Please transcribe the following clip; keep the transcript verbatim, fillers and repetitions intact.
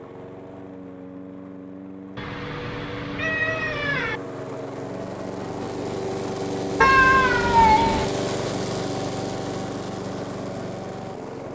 (no speech)